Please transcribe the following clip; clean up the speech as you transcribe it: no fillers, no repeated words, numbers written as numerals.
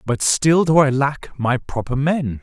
but still do I lack my proper men.